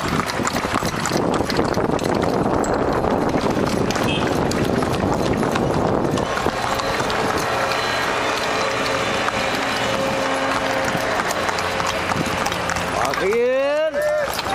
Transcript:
(no speech)